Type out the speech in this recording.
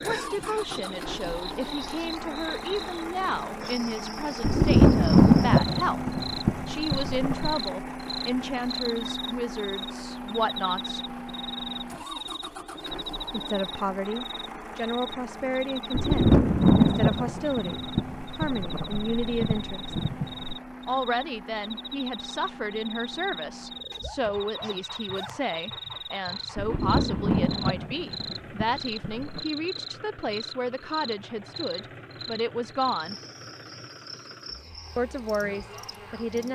what devotion it showed if he came to her even now in his present state of bad health. She was in trouble. Enchanters, wizards, whatnots. Instead of poverty, general prosperity and content. Instead of hostility, harmony and unity of interest. Already, then, he had suffered in her service. So at least he would say. And so possibly it might be. That evening, he reached the place where the cottage had stood, but it was gone. Sorts of worries, but he didn't